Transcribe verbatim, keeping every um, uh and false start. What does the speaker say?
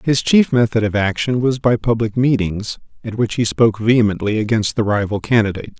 His chief method of action was by public meetings, at which he spoke vehemently against the rival candidate.